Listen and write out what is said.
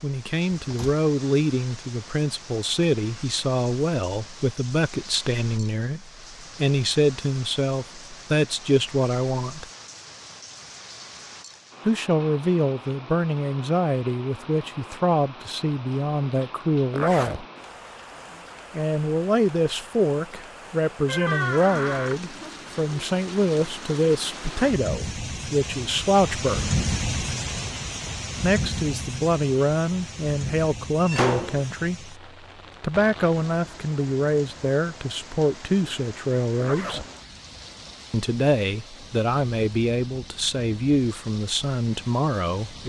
When he came to the road leading to the principal city, he saw a well with a bucket standing near it, and he said to himself, "That's just what I want." Who shall reveal the burning anxiety with which he throbbed to see beyond that cruel wall? And we'll lay this fork, representing the railroad, from St. Louis to this potato, which is Slouchburg. Next is the Bloody Run in Hail Columbia country. Tobacco enough can be raised there to support 2 such railroads. And today, that I may be able to save you from the sun tomorrow,